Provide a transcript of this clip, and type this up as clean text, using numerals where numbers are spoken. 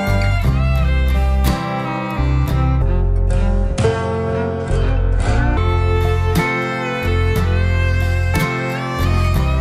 (no speech)